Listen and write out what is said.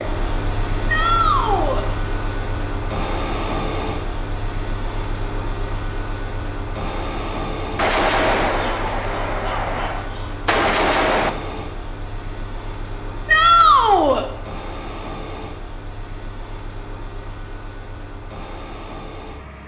(no speech)